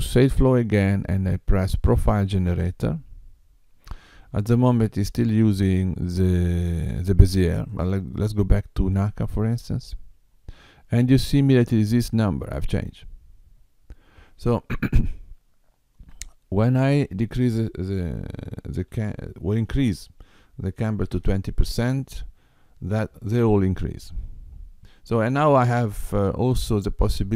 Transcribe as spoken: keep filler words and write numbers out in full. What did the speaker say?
SailFlow again and I press Profile Generator. At the moment it's still using the, the Bezier, but let, let's go back to Naka for instance. And you see immediately this number I've changed. So when I decrease the, the, the ca will increase the camber to twenty percent, that they all increase. So and now I have uh, also the possibility